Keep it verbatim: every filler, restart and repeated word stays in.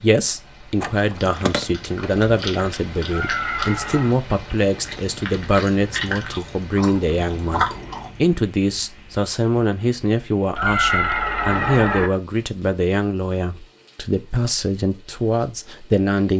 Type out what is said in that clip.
"Yes?" inquired Durham, sitting with another glance at Beryl, and still more perplexed as to the baronet's motive for bringing the young man. Into this, Sir Simon and his nephew were ushered, and here they were greeted by the young lawyer, to the passage and towards the landing.